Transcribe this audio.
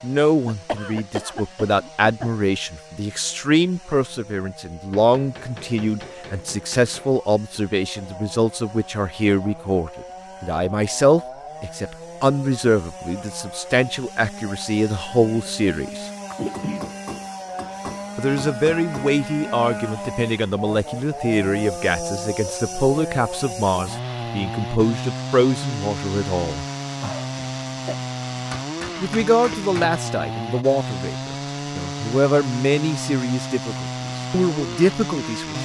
No one can read this book without admiration for the extreme perseverance and long continued and successful observations, the results of which are here recorded. And I myself accept unreservedly the substantial accuracy of the whole series. There is a very weighty argument depending on the molecular theory of gases against the polar caps of Mars being composed of frozen water at all. With regard to the last item, the water vapor, there are, however, many serious difficulties. Difficulties with